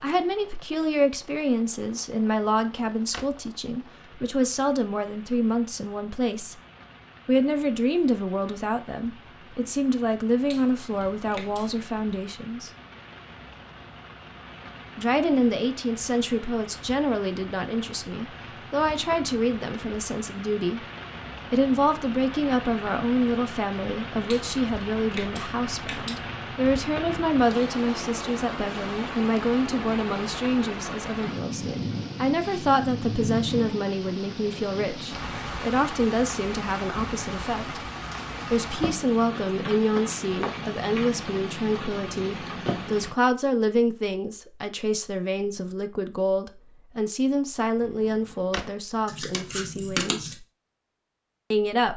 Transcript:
I had many peculiar experiences in my log cabin school teaching, which was seldom more than 3 months in one place. We had never dreamed of a world without them. It seemed like living on a floor without walls or foundations. Dryden and the 18th century poets generally did not interest me, though I tried to read them from a sense of duty. It involved the breaking up of our own little family, of which she had really been the housebound, the return of my mother to my sisters at Beverly, and my going to board among strangers as other girls did. I never thought that the possession of money would make me feel rich. It often does seem to have an opposite effect. There's peace and welcome in yon sea of endless blue tranquility. Those clouds are living things. I trace their veins of liquid gold, and see them silently unfold their soft and fleecy wings. Hang it up.